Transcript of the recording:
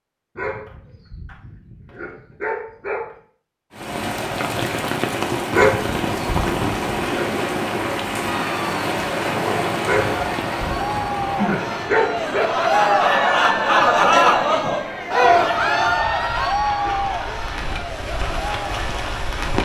(no speech)